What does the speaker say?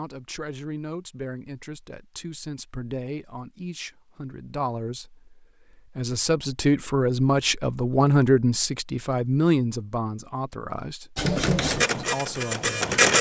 of Treasury notes bearing interest at 2 cents per day on each $100 as a substitute for as much of the 165 millions of bonds authorized. Also